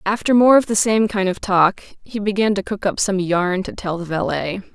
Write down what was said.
After more of the same kind of talk, he began to cook up some yarn to tell the valet.